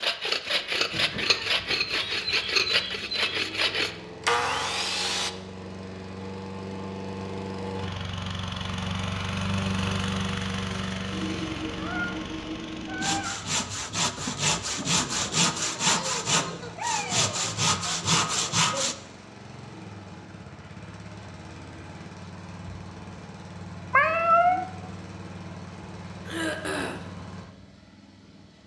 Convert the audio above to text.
(no speech)